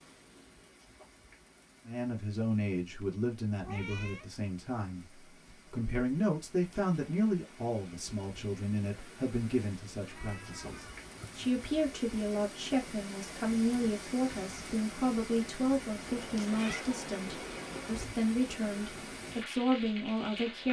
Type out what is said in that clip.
A man of his own age who had lived in that neighborhood at the same time. Comparing notes, they found that nearly all the small children in it had been given to such practices. She appeared to be a large ship and was coming nearly athwart us, being probably 12 or 15 miles distant. It was then returned, absorbing all other care